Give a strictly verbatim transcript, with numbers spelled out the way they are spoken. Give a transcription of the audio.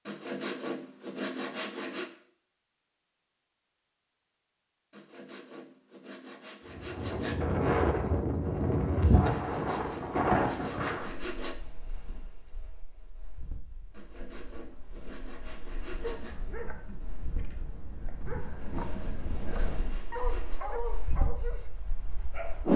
(no speech)